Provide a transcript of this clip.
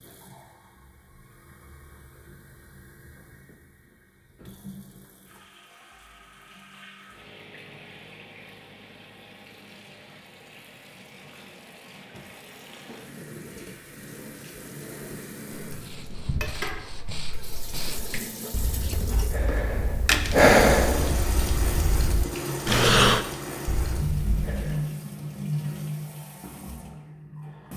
(no speech)